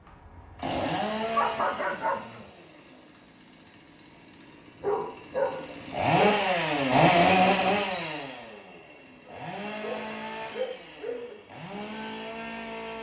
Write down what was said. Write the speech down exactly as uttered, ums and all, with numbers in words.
(no speech)